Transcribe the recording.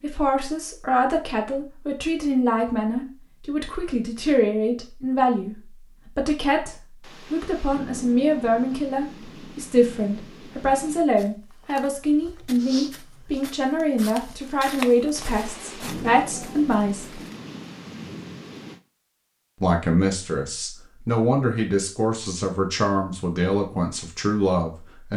If horses or other cattle were treated in like manner, they would quickly deteriorate in value. But the cat, looked upon as a mere vermin killer, is different. Her presence alone, however skinny and lean, being generally enough to frighten away those pests, rats and mice. Like a mistress, no wonder he discourses of her charms with the eloquence of true love,